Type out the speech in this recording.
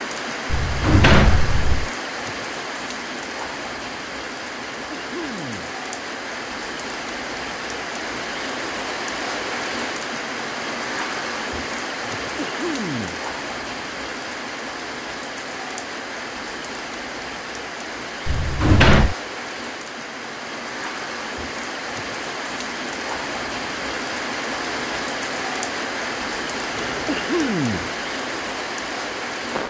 (no speech)